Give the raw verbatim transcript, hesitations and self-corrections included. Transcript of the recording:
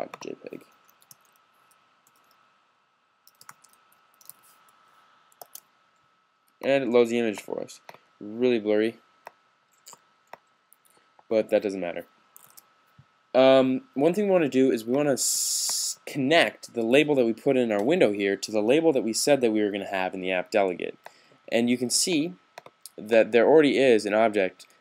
.jpg. And it loads the image for us. Really blurry, but that doesn't matter. Um, one thing we want to do is we want to s connect the label that we put in our window here to the label that we said that we were going to have in the app delegate. And you can see that there already is an object